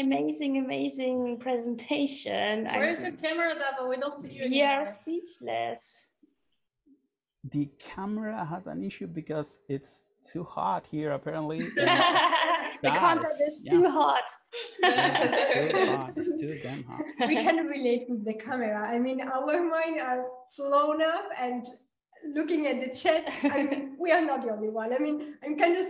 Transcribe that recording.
Amazing presentation. Where is the camera, Dava? We don't see you anymore. We are speechless. The camera has an issue because it's too hot here, apparently. The content is too hot. Yeah, it's too hot. It's too damn hot. We can relate with the camera. I mean, our minds are blown up, and looking at the chat, I mean, we are not the only one. I mean, I'm kind of